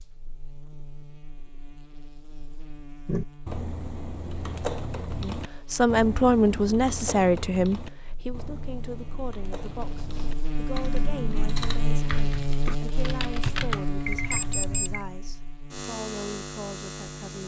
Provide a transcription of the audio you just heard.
Some employment was necessary to him. He was looking to the cording of the boxes. The gold again went under his hand, and he lounged forward with his hat over his eyes. Paul only called with heavy